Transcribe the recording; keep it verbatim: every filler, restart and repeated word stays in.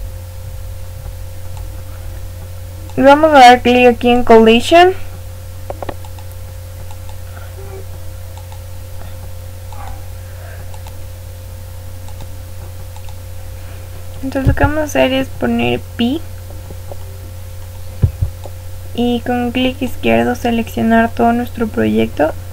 Y vamos a dar clic aquí en Collision. Entonces lo que vamos a hacer es poner Pi. Y con clic izquierdo seleccionar todo nuestro proyecto.